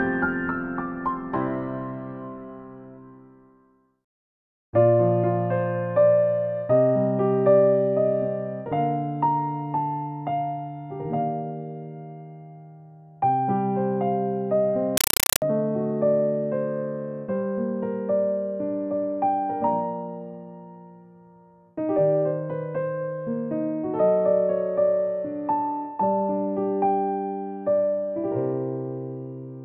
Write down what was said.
(no speech)